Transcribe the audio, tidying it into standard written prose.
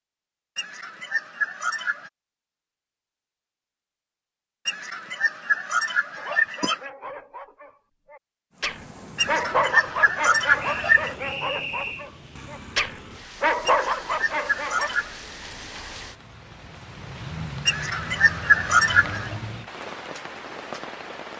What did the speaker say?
(no speech)